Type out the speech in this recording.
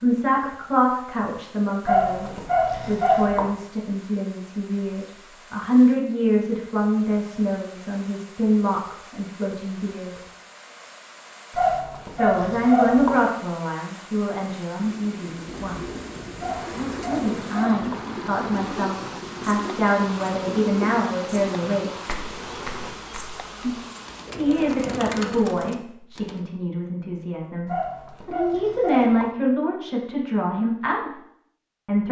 From sackcloth couch the monk arose, with toil and stiffened limbs he reared. 100 years had flung their snows on his thin locks and floating beard. "So, as I am going abroad for a while, you will enter on duty at once." "How silly I," I thought to myself, half doubting whether even now I were fairly awake. "He is a clever boy," she continued with enthusiasm, "but he needs a man like your lordship to draw him out." And